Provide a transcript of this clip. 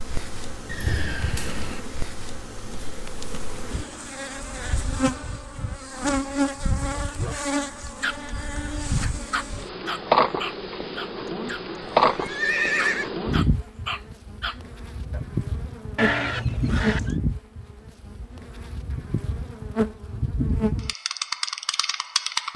(no speech)